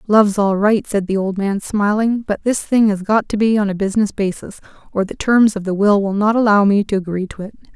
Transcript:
"Love's all right," said the old man, smiling, "but this thing has got to be on a business basis, or the terms of the will not allow me to agree to it.